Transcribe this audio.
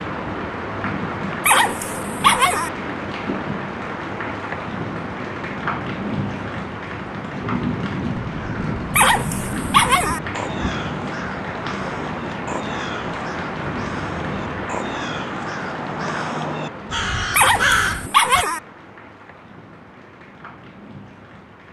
(no speech)